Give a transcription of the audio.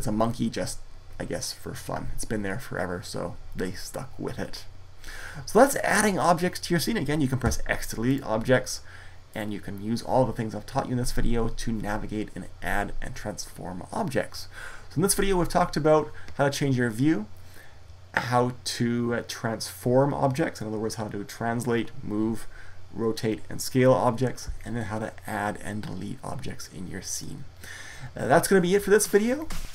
It's a monkey just, I guess, for fun. It's been there forever, so they stuck with it. So that's adding objects to your scene. Again, you can press X to delete objects, and you can use all the things I've taught you in this video to navigate and add and transform objects. So in this video, we've talked about how to change your view, how to transform objects, in other words, how to translate, move, rotate, and scale objects, and then how to add and delete objects in your scene. That's going to be it for this video.